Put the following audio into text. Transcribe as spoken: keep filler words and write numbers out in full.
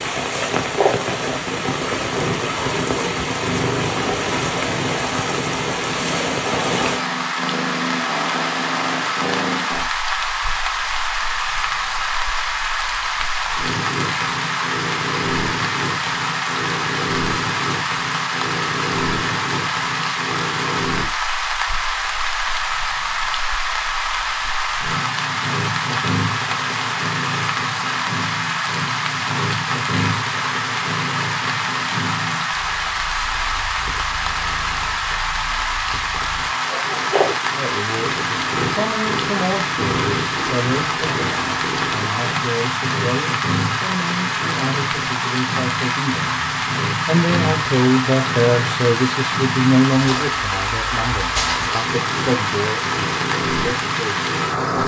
Come, come on. Sorry. Ein outdoors well for me in other particularly South either. And they are told that their services would be no longer required at London after twenty-four yesterday.